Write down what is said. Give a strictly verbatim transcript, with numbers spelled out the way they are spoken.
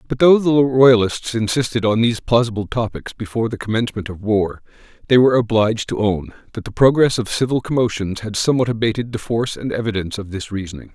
But though the Royalists insisted on these plausible topics before the commencement of war, they were obliged to own that the progress of civil commotions had somewhat abated the force and evidence of this reasoning.